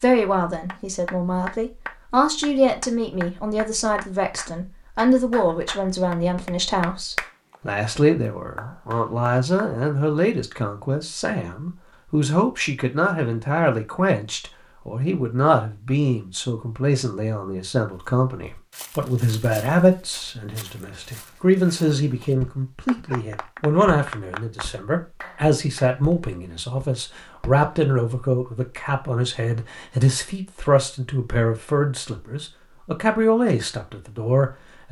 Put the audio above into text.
Very well then, he said more mildly. Ask Juliet to meet me on the other side of the Rexton, under the wall which runs around the unfinished house. Lastly, there were Aunt Liza and her latest conquest, Sam, whose hope she could not have entirely quenched, or he would not have beamed so complacently on the assembled company. What with his bad habits and his domestic grievances, he became completely hip. When one afternoon in December, as he sat moping in his office, wrapped in an overcoat with a cap on his head and his feet thrust into a pair of furred slippers, a cabriolet stopped at the door,